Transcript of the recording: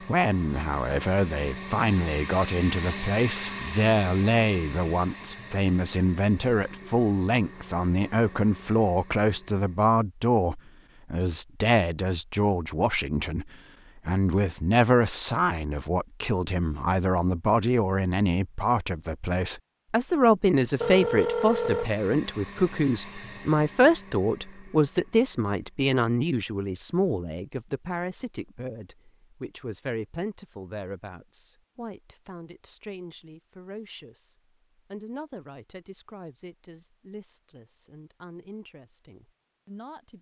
When, however, they finally got into the place, there lay the once famous inventor at full length on the oaken floor close to the barred door, as dead as George Washington, and with never a sign of what killed him either on the body or in any part of the place. As the robin is a favourite foster parent with cuckoos, my first thought was that this might be an unusually small egg of the parasitic bird, which was very plentiful thereabouts. White found it strangely ferocious, and another writer describes it as listless and uninteresting. Not to